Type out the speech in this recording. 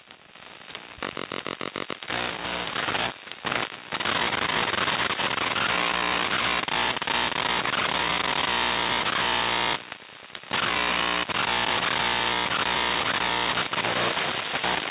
(no speech)